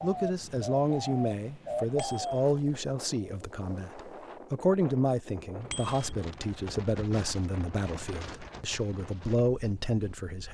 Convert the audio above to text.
Look at us as long as you may, for this is all you shall see of the combat. According to my thinking, the hospital teaches a better lesson than the battlefield. Shoulder the blow intended for his head.